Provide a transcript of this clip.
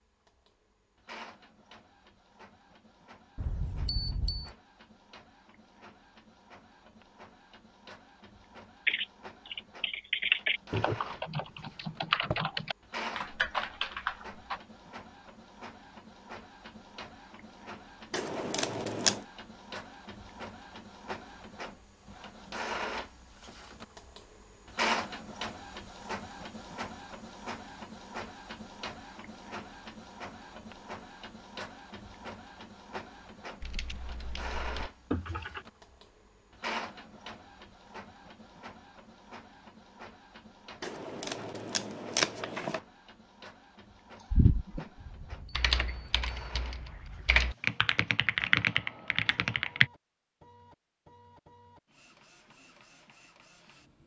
(no speech)